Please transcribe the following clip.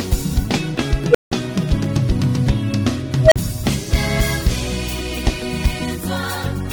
(no speech)